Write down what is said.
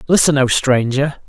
Listen, O stranger.